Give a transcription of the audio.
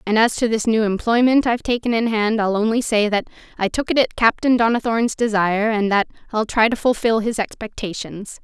And as to this new employment I've taken in hand, I'll only say that I took it at Captain Donnithorne's desire, and that I'll try to fulfill his expectations.